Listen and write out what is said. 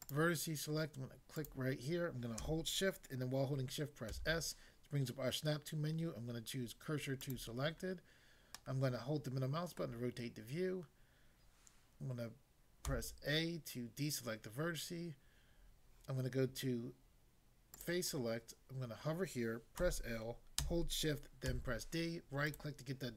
vertices select. I'm going to click right here. I'm going to hold shift, and then while holding shift, press S. This brings up our snap to menu. I'm going to choose cursor to selected. I'm going to hold the middle mouse button to rotate the view. I'm going to press A to deselect the vertice. I'm going to go to face select. I'm going to hover here, press L, hold shift, then press D, right click to get that